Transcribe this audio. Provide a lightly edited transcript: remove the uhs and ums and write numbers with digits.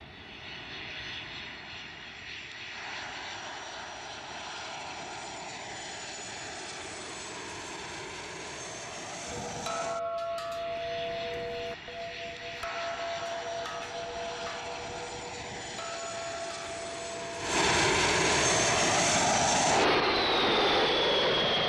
(no speech)